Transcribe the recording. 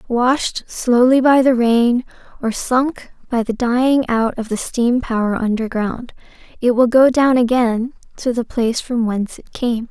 washed slowly by the rain or sunk by the dying out of the steam power underground, it will go down again to the place from whence it came.